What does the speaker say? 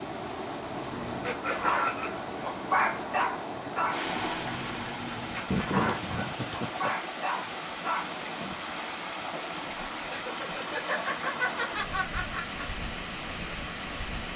(no speech)